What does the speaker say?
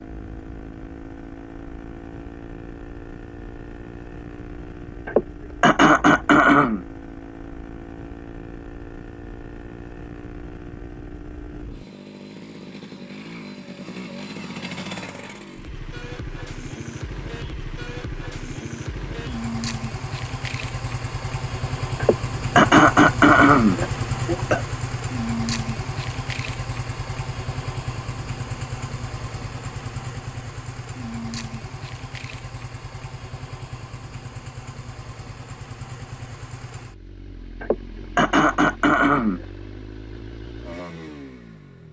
(no speech)